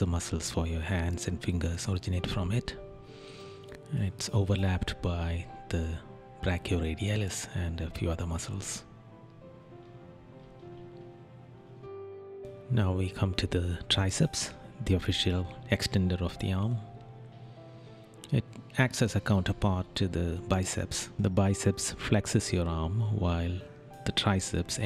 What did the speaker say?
the muscles for your hands and fingers originate from it. And it's overlapped by the brachioradialis and a few other muscles. Now we come to the triceps, the official extender of the arm. It acts as a counterpart to the biceps. The biceps flexes your arm while the triceps